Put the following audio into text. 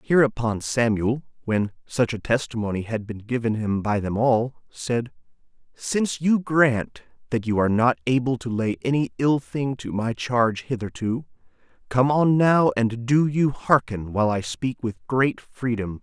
Hereupon Samuel, when such a testimony had been given him by them all, said, Since you grant that you are not able to lay any ill thing to my charge hitherto, come on now, and do you hearken while I speak with great freedom